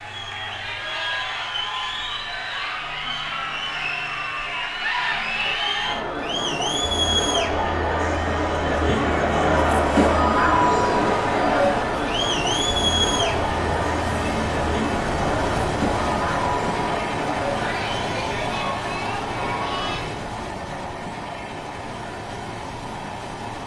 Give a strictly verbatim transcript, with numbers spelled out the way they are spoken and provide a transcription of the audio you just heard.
(no speech)